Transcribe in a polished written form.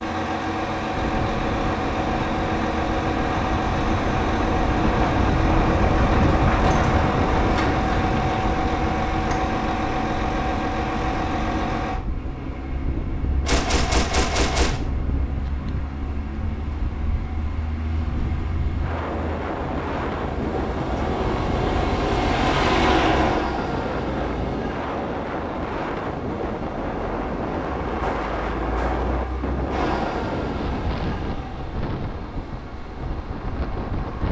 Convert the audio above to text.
(no speech)